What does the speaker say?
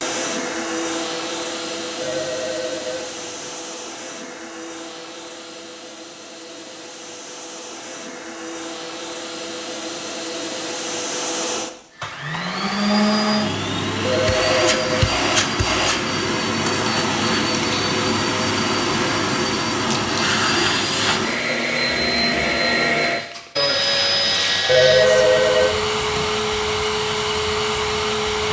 (no speech)